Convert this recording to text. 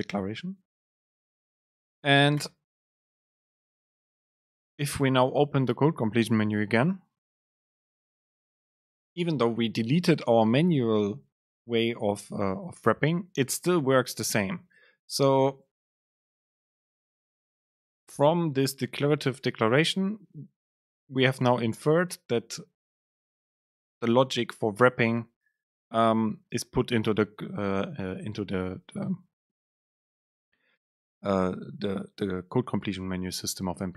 declaration. And if we now open the code completion menu again, even though we deleted our manual way of wrapping, it still works the same. So from this declarative declaration, we have now inferred that the logic for wrapping is put into the code completion menu system of MP.